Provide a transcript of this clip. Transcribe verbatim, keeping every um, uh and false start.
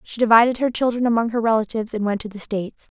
She divided her children among her relatives and went to the States.